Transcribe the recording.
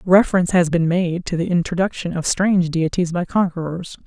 Reference has been made to the introduction of strange deities by conquerors.